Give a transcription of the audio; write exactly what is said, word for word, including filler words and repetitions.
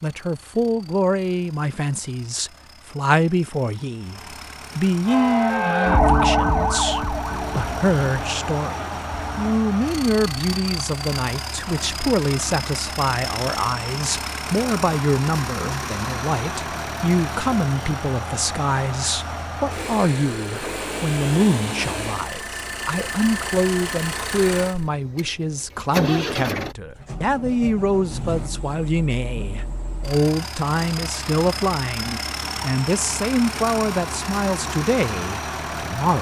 Let her full glory, my fancies, fly before ye. Be ye my fictions, but her story. You mean your beauties of the night, which poorly satisfy our eyes, more by your number than your light. You common people of the skies, what are you when the moon shall rise? I unclothe and clear my wishes' cloudy character. Gather ye rosebuds while ye may. Old time is still a-flying, and this same flower that smiles today, tomorrow